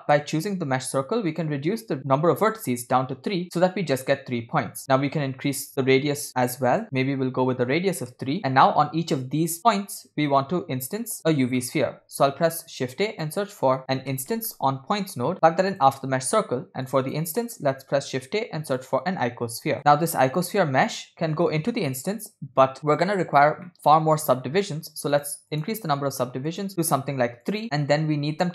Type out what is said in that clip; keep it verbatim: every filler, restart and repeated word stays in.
by choosing the mesh circle, we can reduce the number of vertices down to three so that we just get three points. Now we can increase the radius as well. Maybe we'll go with a radius of three. And now on each of these points, we want to instance a U V sphere. So I'll press Shift A and search for an instance on points node, plug that in after the mesh circle. And for the instance, let's press Shift A and search for an icosphere. Now this icosphere mesh can go into the instance, but we're going to require far more subdivisions. So let's increase the number of subdivisions to something like three, and then we need them